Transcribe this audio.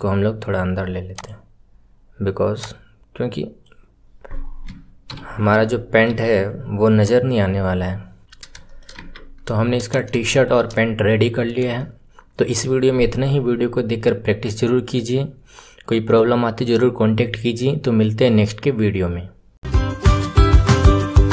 को हम लोग थोड़ा अंदर ले लेते हैं, क्योंकि हमारा जो पैंट है वो नज़र नहीं आने वाला है। तो हमने इसका टी शर्ट और पैंट रेडी कर लिया है। तो इस वीडियो में इतना ही। वीडियो को देखकर प्रैक्टिस ज़रूर कीजिए। कोई प्रॉब्लम आती ज़रूर कांटेक्ट कीजिए। तो मिलते हैं नेक्स्ट के वीडियो में।